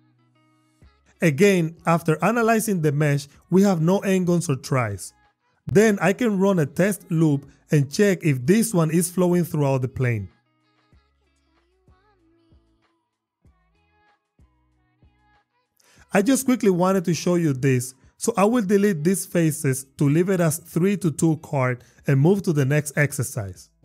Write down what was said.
Again, after analyzing the mesh, we have no endguns or tries. Then I can run a test loop and check if this one is flowing throughout the plane. I just quickly wanted to show you this, so I will delete these faces to leave it as 3 to 2 card and move to the next exercise.